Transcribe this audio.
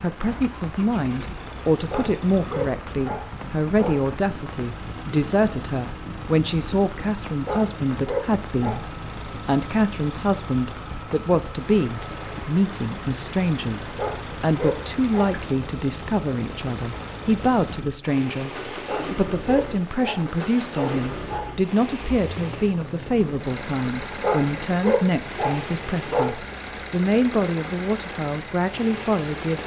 Her presence of mind, or to put it more correctly, her ready audacity, deserted her when she saw Catherine's husband that had been, and Catherine's husband that was to be, meeting as strangers, and but too likely to discover each other. He bowed to the stranger, but the first impression produced on him did not appear to have been of the favourable kind when he turned next to Mrs. Presty. The main body of the waterfowl gradually followed the